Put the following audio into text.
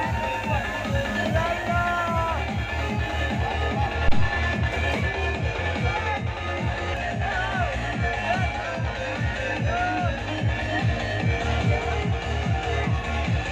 (no speech)